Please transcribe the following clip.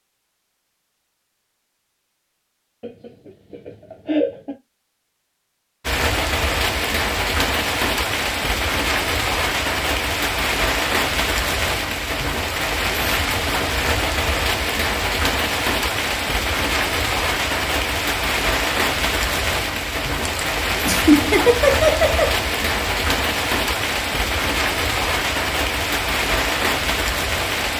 (no speech)